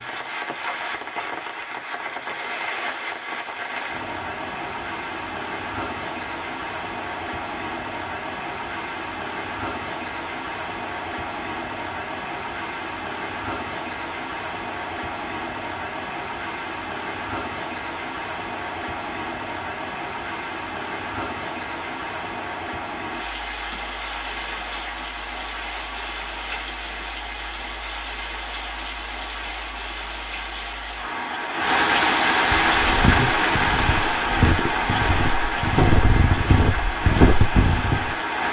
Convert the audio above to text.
(no speech)